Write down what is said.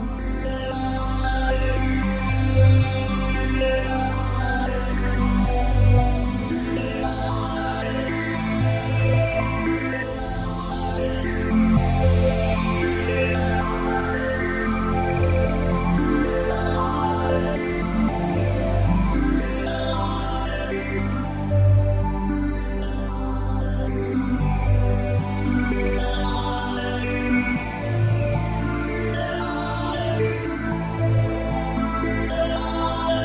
(no speech)